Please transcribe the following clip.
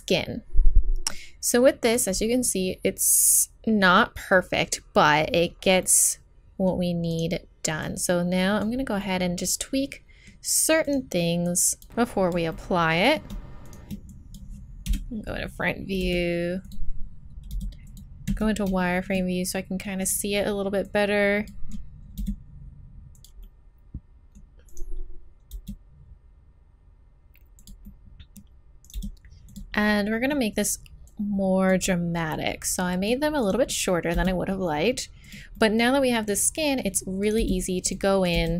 skin. So with this, as you can see, it's not perfect, but it gets what we need done. So now I'm going to go ahead and just tweak certain things before we apply it. Go to front view, go into wireframe view so I can kind of see it a little bit better. And we're gonna make this more dramatic. So I made them a little bit shorter than I would have liked. But now that we have the skin, it's really easy to go in